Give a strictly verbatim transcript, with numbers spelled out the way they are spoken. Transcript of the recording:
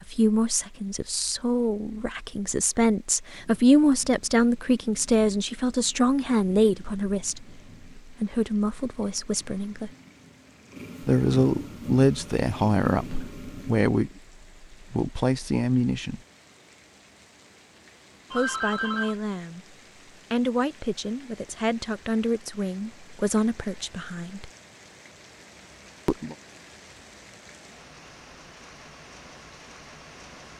A few more seconds of soul-racking suspense. A few more steps down the creaking stairs, and she felt a strong hand laid upon her wrist, and heard a muffled voice whisper in English. There is a ledge there higher up, where we will place the ammunition. Close by them lay a lamb, and a white pigeon, with its head tucked under its wing, was on a perch behind.